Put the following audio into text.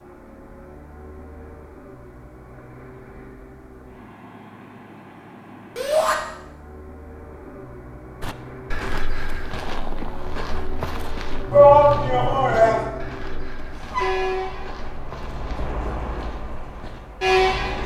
(no speech)